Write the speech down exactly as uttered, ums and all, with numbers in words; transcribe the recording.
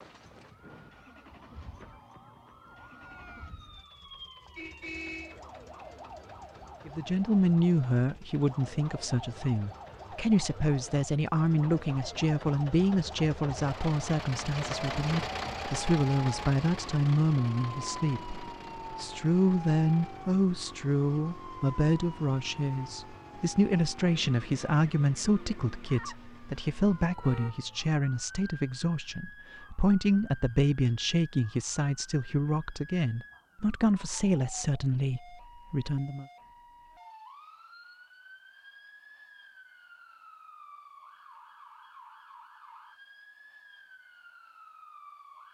If the gentleman knew her, he wouldn't think of such a thing. Can you suppose there's any harm in looking as cheerful and being as cheerful as our poor circumstances will permit? The Swiveller was by that time murmuring in his sleep. Strew then, oh strew, a bed of rushes. This new illustration of his argument so tickled Kit that he fell backward in his chair in a state of exhaustion. Pointing at the baby and shaking his sides till he rocked again. Not gone for sailors, certainly, returned the mother.